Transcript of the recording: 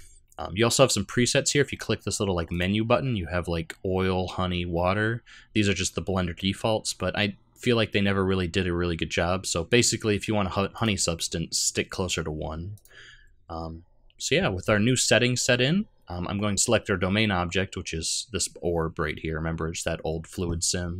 You also have some presets here. If you click this little like menu button, you have like oil, honey, water. These are just the Blender defaults, but I feel like they never really did a really good job. So basically, if you want a honey substance, stick closer to 1. So yeah, with our new settings set in, I'm going to select our domain object, which is this orb right here. Remember, it's that old fluid sim.